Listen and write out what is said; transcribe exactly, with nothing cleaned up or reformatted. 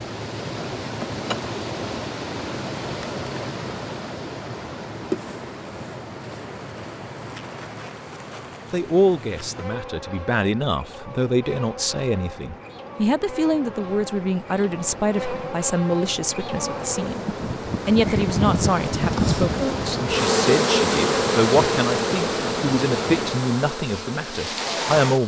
They all guess the matter to be bad enough, though they dare not say anything. He had the feeling that the words were being uttered in spite of him by some malicious witness of the scene, and yet that he was not sorry to have them spoken of. She said she did, though what can I think? He was in a fit and knew nothing of the matter. I am all